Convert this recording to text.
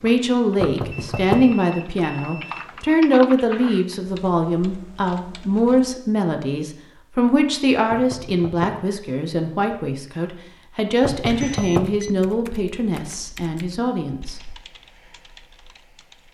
Rachel Lake, standing by the piano, turned over the leaves of the volume of Moore's Melodies, from which the artist in black whiskers and white waistcoat had just entertained his noble patroness and his audience.